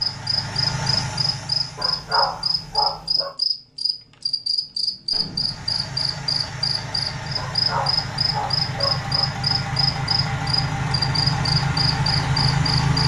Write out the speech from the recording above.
(no speech)